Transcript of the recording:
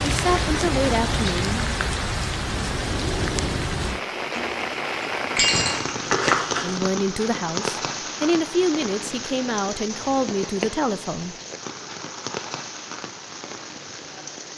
It's up until late afternoon. I went into the house, and in a few minutes he came out and called me to the telephone.